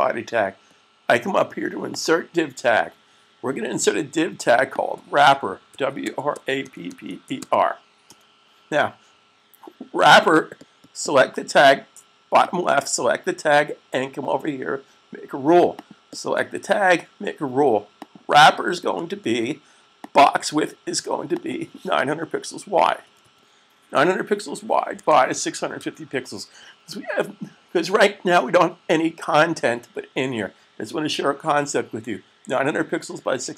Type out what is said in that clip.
body tag. I come up here to insert div tag. We're going to insert a div tag called wrapper, W-R-A-P-P-E-R. Now, wrapper, select the tag, bottom left, select the tag, and come over here, make a rule. Select the tag, make a rule. Wrapper is going to be, box width is going to be 900 pixels wide. 900 pixels wide by 650 pixels. Because right now we don't have any content but in here. I just want to share a concept with you. 900 pixels by 600.